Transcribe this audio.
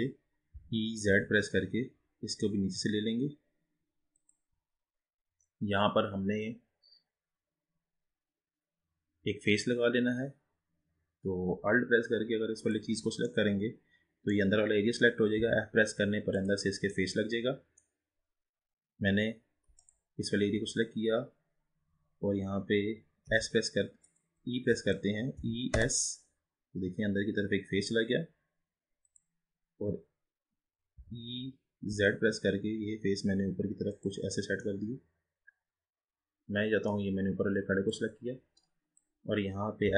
EZ press करके इसको भी नीचे से ले लेंगे। यहाँ पर हमने एक फेस लगा लेना है, तो अल्ट प्रेस करके अगर इस वाली चीज़ को सिलेक्ट करेंगे तो ये अंदर वाला एरिया सिलेक्ट हो जाएगा। F प्रेस करने पर अंदर से इसके फेस लग जाएगा। मैंने इस वाले एरिया को सिलेक्ट किया और यहाँ पे E प्रेस करते हैं, ES, तो देखिए अंदर की तरफ एक फेस चला गया। और EZ प्रेस करके ये फेस मैंने ऊपर की तरफ कुछ ऐसे सेट कर दिए। मैं जाता हूँ, ये मैंने ऊपर वाले खड़े को सिलेक्ट किया और यहाँ पे